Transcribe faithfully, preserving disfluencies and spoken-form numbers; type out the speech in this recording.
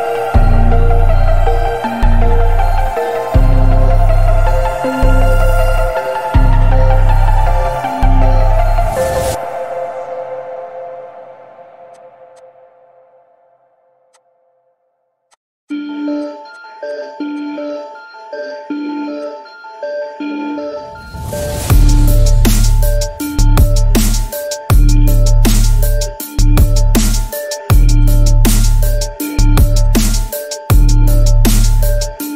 (no speech)